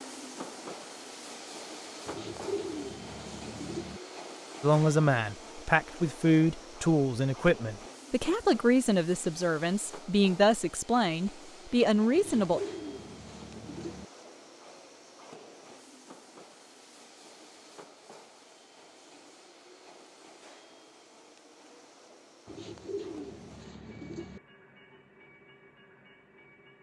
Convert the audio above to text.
As long as a man, packed with food, tools, and equipment. The Catholic reason of this observance, being thus explained, be unreasonable.